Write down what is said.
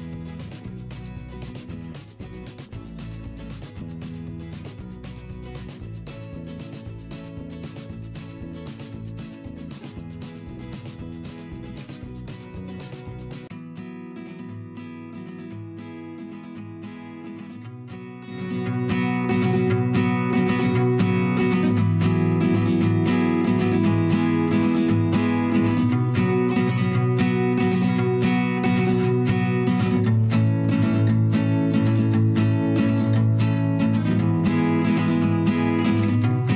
(no speech)